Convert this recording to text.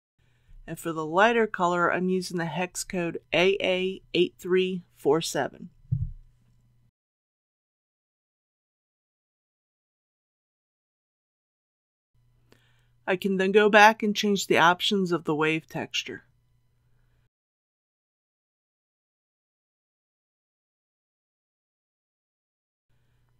And for the lighter color, I'm using the hex code AA8347. I can then go back and change the options of the wave texture.